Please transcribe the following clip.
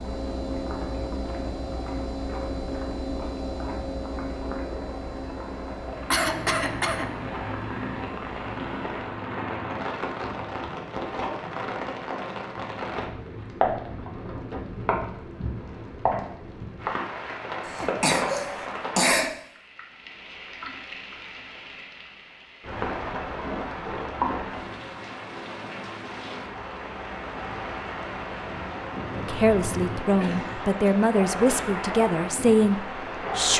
Carelessly thrown, but their mothers whispered together, saying, "Shh!